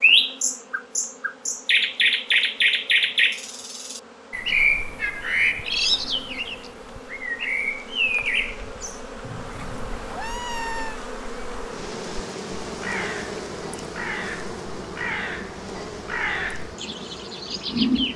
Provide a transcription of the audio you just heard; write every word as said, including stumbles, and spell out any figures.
(no speech)